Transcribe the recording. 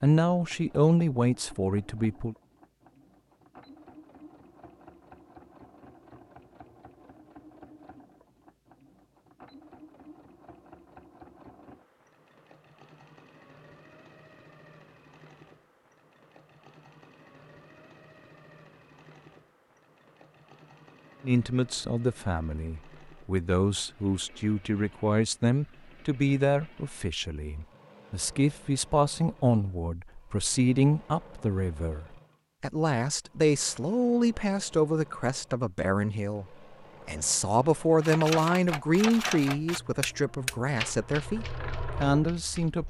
and now she only waits for it to be pulled. Intimates of the family, with those whose duty requires them to be there officially. The skiff is passing onward, proceeding up the river. At last they slowly passed over the crest of a barren hill, and saw before them a line of green trees with a strip of grass at their feet. Candles seemed to